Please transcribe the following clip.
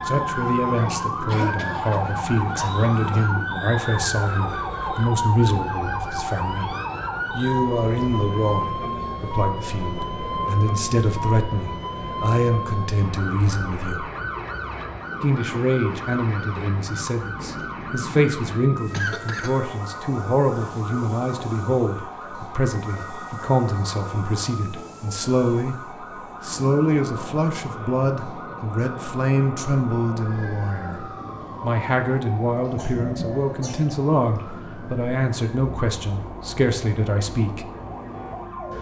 Such were the events that preyed on the heart of Felix and rendered him, when I first saw him, the most miserable of his family. "You are in the wrong," replied the fiend, "and instead of threatening, I am content to reason with you." Fiendish rage animated him as he said this. His face was wrinkled into contortions too horrible for human eyes to behold, but presently he calmed himself and proceeded. And slowly as a flush of blood, the red flame trembled in the wire. My haggard and wild appearance awoke intense alarm, but I answered no question, scarcely did I speak.